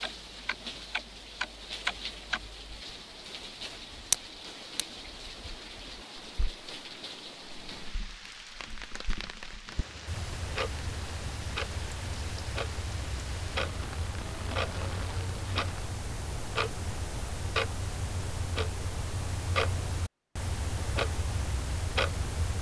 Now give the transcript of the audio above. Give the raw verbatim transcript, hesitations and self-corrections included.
(no speech)